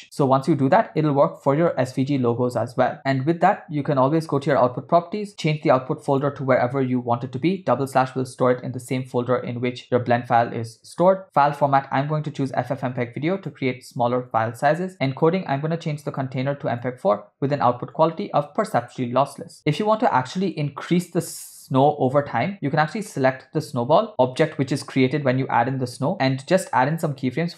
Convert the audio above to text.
So once you do that, it'll work for your SVG logos as well. And with that, you can always go to your output properties, change the output folder to wherever you want it to be. / will store it in the same folder in which your blend file is stored. File format, I'm going to choose FFmpeg video to create smaller file sizes. Encoding, I'm going to change the container to MPEG-4 with an output quality of perceptually lossless. If you want to actually increase the snow over time, you can actually select the snowball object which is created when you add in the snow and just add in some keyframes